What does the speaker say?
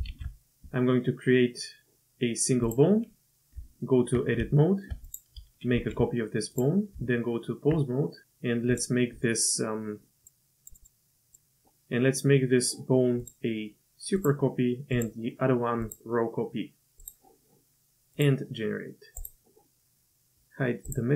I'm going to create a single bone, go to edit mode, make a copy of this bone, then go to pose mode, and let's make this bone a super copy and the other one row copy, and generate. Hide the